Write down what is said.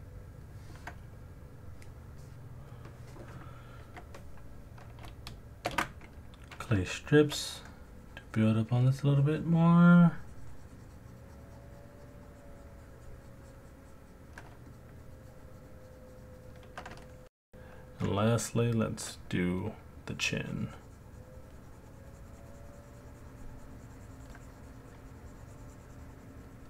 Clay strips to build up on this a little bit more. And lastly, let's do the chin.